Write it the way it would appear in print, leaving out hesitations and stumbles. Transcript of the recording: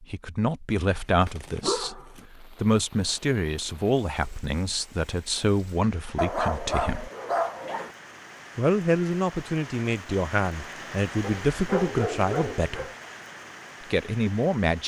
He could not be left out of this, the most mysterious of all the happenings that had so wonderfully come to him. Well, here is an opportunity made to your hand, and it would be difficult to contrive a better. Get any more magic